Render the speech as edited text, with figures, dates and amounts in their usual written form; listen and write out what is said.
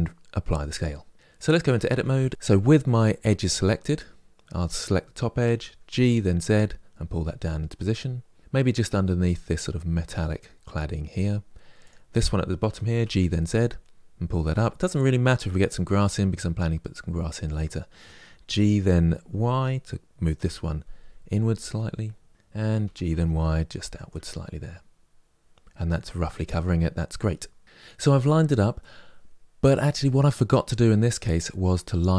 apply the scale. So let's go into edit mode. So with my edges selected, I'll select the top edge, G, then Z, and pull that down into position. Maybe just underneath this sort of metallic cladding here. This one at the bottom here, G, then Z, and pull that up. It doesn't really matter if we get some grass in because I'm planning to put some grass in later. G, then Y to move this one inwards slightly, and G, then Y just outwards slightly there. And that's roughly covering it. That's great. So I've lined it up, but actually what I forgot to do in this case was to line